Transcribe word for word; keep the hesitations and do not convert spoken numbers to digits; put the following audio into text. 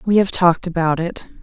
We have talked about it.